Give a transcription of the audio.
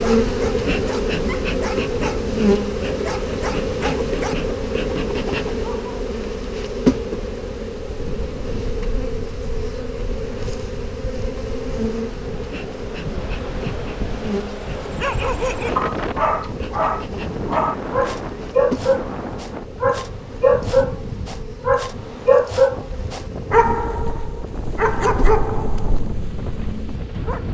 (no speech)